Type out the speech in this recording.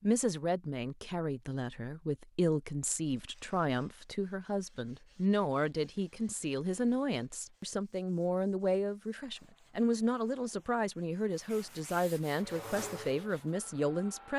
Mrs. Redmain carried the letter with ill-conceived triumph to her husband, nor did he conceal his annoyance for something more in the way of refreshment, and was not a little surprised when he heard his host desire the man to request the favor of Miss Yoland's presence.